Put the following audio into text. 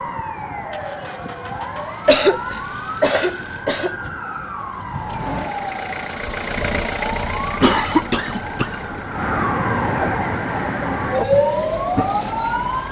(no speech)